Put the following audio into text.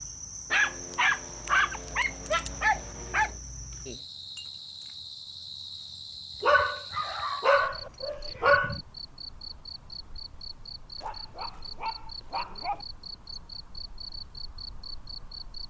(no speech)